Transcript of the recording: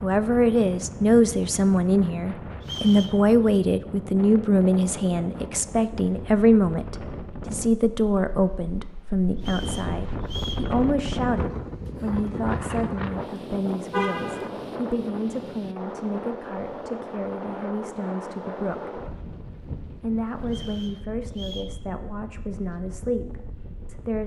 Whoever it is knows there's someone in here. And the boy waited with the new broom in his hand, expecting every moment to see the door opened from the outside. He almost shouted when he thought suddenly of Benny's wheels. He began to plan to make a cart to carry the heavy stones to the brook. And that was when he first noticed that Watch was not asleep. So there